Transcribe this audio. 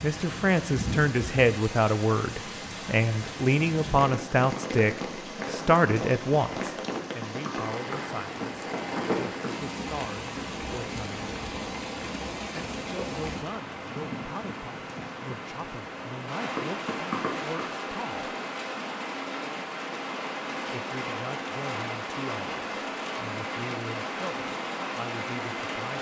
Mr. Francis turned his head without a word, and, leaning upon a stout stick, started at once, and we followed in silence, as if the stars were coming out. "That's Joe no gun, no powder puff, no chopper, no knife, no pitchforks 'tall. If we did not join him in 2 hours, and if we were in trouble, I was able to tie